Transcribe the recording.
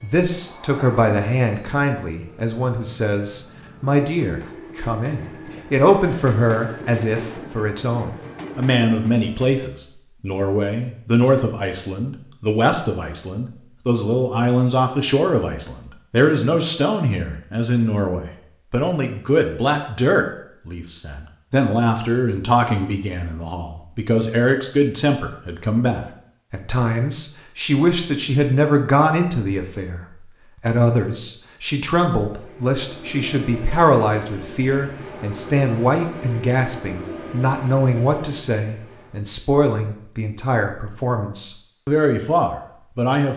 This took her by the hand kindly, as one who says, "My dear, come in." It opened for her as if for its own. A man of many places. Norway, the north of Iceland, the west of Iceland, those little islands off the shore of Iceland. There is no stone here, as in Norway, but only good black dirt, Leif said. Then laughter and talking began in the hall, because Eric's good temper had come back. At times, she wished that she had never gone into the affair. At others, she trembled lest she should be paralyzed with fear and stand white and gasping, not knowing what to say, and spoiling the entire performance. Very far, but I have